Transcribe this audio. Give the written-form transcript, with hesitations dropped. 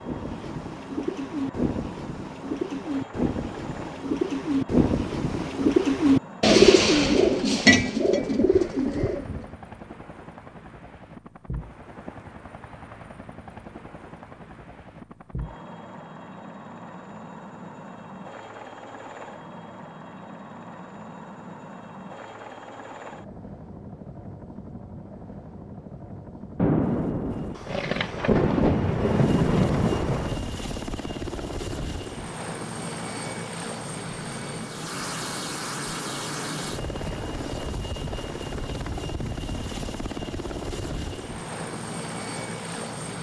(no speech)